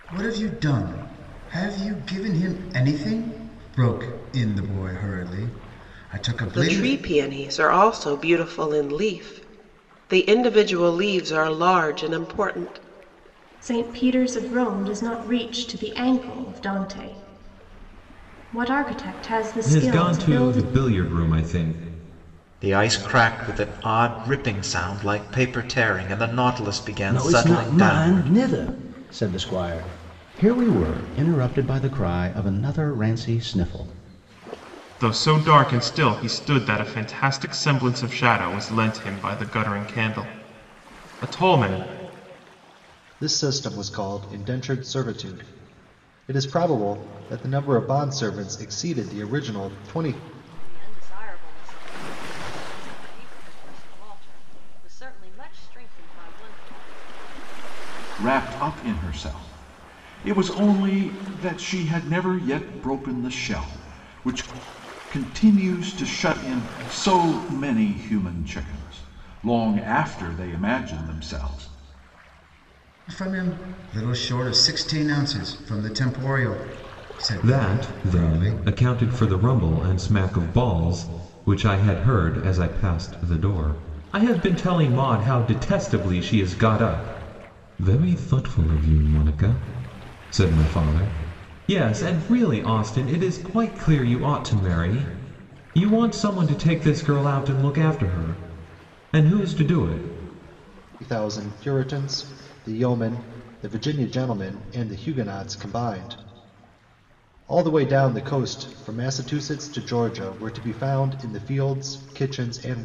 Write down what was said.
What have you done? Have you given him anything? Broke in the boy hurriedly. I took a blade. The tree peonies are also beautiful in leaf. The individual leaves are large and important. St. Peter's of Rome does not reach to the ankle of Dante. What architect has the skill to build? He has gone to the billiard room, I think. The ice cracked with an odd ripping sound like paper tearing, and the Nautilus began settling down. "No, it's not mine, neither," said the squire. Here we were, interrupted by the cry of another Rancy sniffle. Though so dark and still he stood that a fantastic semblance of shadow was lent him by the guttering candle. A tall man. This system was called indentured servitude. It is probable that the number of bondservants exceeded the original 20. Wrapped up in herself. It was only that she had never yet broken the shell, which continues to shut in so many human chickens, long after they imagine themselves. From him, little short of 16 ounces from the temporal, said that, then, accounted for the rumble and smack of balls, which I had heard as I passed the door. I have been telling Maud how detestably she is got up. Very thoughtful of you, Monica, said my father. Yes, and really, Austin, it is quite clear you ought to marry. You want someone to take this girl out and look after her. And who's to do it? 3,000 Puritans, the yeomen, the Virginia gentlemen, and the Huguenots combined. All the way down the coast, from Massachusetts to Georgia, were to be found in the fields, kitchens, and